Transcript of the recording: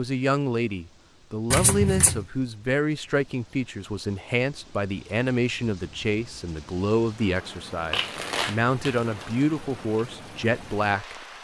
was a young lady, the loveliness of whose very striking features was enhanced by the animation of the chase and the glow of the exercise, mounted on a beautiful horse, jet black,